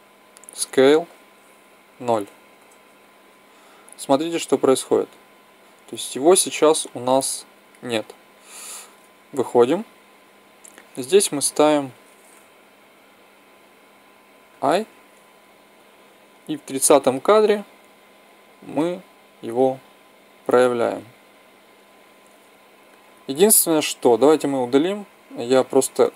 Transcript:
Scale 0. Смотрите, что происходит. То есть его сейчас у нас нет. Выходим. Здесь мы ставим I. И в 30-м кадре мы его проявляем. Единственное, что давайте мы удалим. Я просто